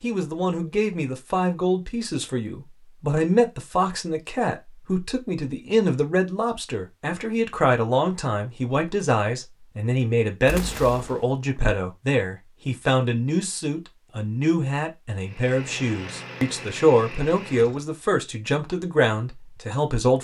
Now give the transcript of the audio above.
He was the one who gave me the 5 gold pieces for you. But I met the fox and the cat, who took me to the Inn of the Red Lobster." After he had cried a long time, he wiped his eyes, and then he made a bed of straw for old Geppetto. There he found a new suit, a new hat, and a pair of shoes. Reached the shore, Pinocchio was the first to jump to the ground to help his old